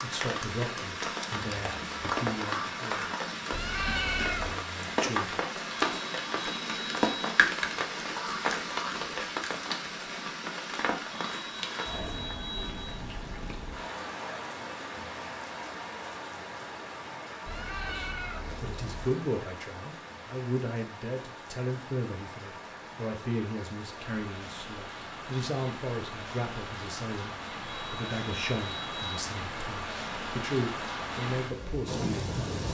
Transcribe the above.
It's like the doctor about children. But it is good work I try. How would I dare to tell him further, he thought, for I fear he has miscarried in his sword. As he sat on Forrest, he grappled his assailant, but the dagger shone as a silver tongue. To be true, they made but poor speed of it.